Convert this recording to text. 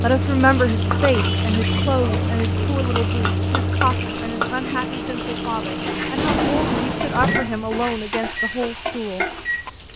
Let us remember his face and his clothes and his poor little boots, his coffee and his unhappy sinful father, and how boldly he stood up for him alone against the whole school.